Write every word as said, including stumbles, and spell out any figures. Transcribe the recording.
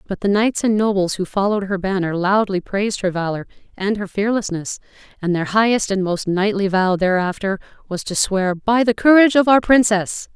But the knights and nobles who followed her banner loudly praised her valor and her fearlessness, and their highest and most knightly vow thereafter was to swear by the courage of our princess